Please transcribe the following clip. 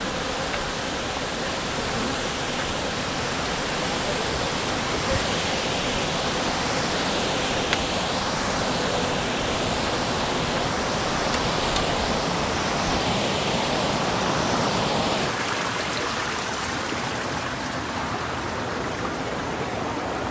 (no speech)